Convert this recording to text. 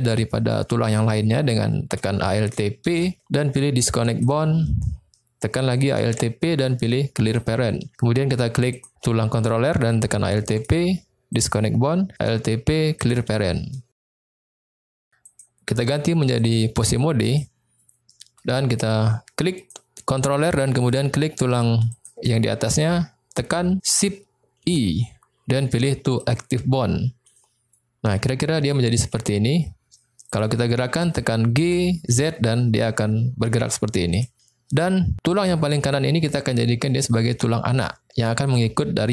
daripada tulang yang lainnya dengan tekan ALTP dan pilih disconnect bond. Tekan lagi ALTP dan pilih clear parent. Kemudian kita klik tulang controller dan tekan ALTP, disconnect bond, ALTP, clear parent. Kita ganti menjadi pose mode dan kita klik controller dan kemudian klik tulang yang di atasnya, tekan Shift E dan pilih to active bond. Nah, kira-kira dia menjadi seperti ini. Kalau kita gerakan, tekan G, Z dan dia akan bergerak seperti ini. Dan tulang yang paling kanan ini kita akan jadikan dia sebagai tulang anak yang akan mengikut dari